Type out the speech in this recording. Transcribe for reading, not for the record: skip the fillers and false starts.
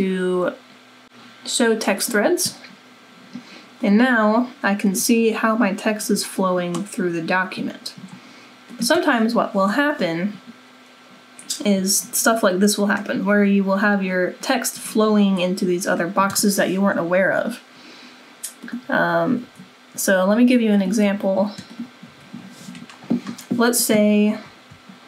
to show text threads. And now I can see how my text is flowing through the document. Sometimes what will happen is stuff like this will happen, where you will have your text flowing into these other boxes that you weren't aware of. So let me give you an example. Let's say